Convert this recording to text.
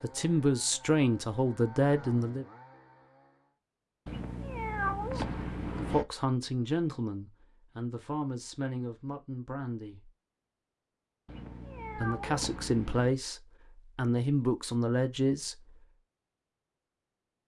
The timbers strain to hold the dead and the living. The fox-hunting gentleman, and the farmers smelling of mutton brandy. And the cassocks in place, and the hymn books on the ledges.